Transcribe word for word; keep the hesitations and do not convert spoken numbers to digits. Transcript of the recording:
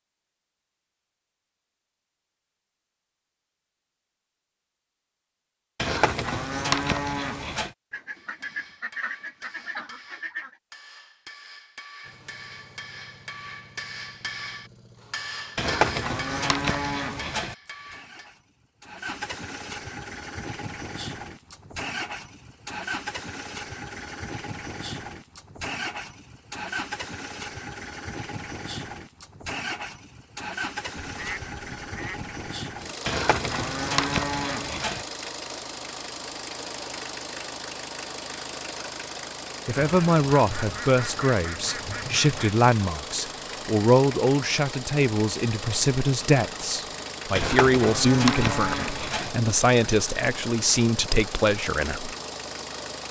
If ever my wrath hath burst graves, shifted landmarks, or rolled old shattered tables into precipitous depths, my theory will soon be confirmed, and the scientist actually seemed to take pleasure in it.